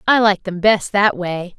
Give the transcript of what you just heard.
I like them best that way.